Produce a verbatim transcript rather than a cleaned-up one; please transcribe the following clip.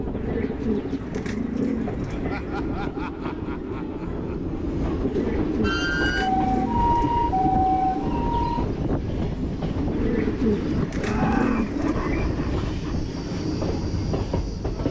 (no speech)